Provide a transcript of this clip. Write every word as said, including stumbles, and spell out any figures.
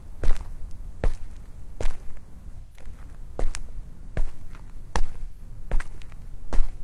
(no speech)